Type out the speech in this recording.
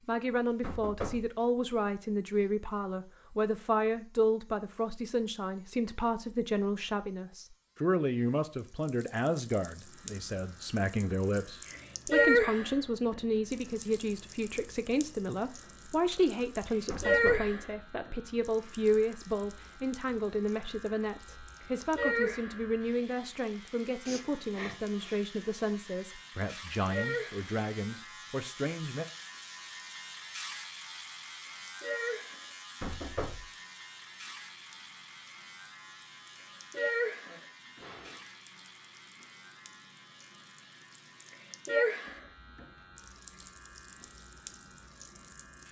Maggie ran on before to see that all was right in the dreary parlour, where the fire, dulled by the frosty sunshine, seemed part of the general shabbiness. "Surely you must have plundered Asgard," they said, smacking their lips. Wiccan's conscience was not uneasy because he had used a few tricks against the miller. Why should he hate that unsuccessful plaintiff, that pitiable, furious bull, entangled in the meshes of a net? His faculties seemed to be renewing their strength from getting a footing on this demonstration of the senses. Perhaps giants, or dragons, or strange men.